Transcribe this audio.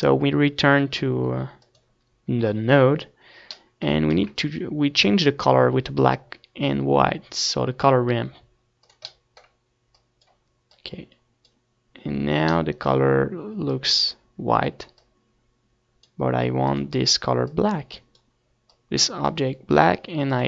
So we return to the node, and we change the color with black and white, so the color ramp. Okay, and now the color looks white, but I want this color black, this object black, and I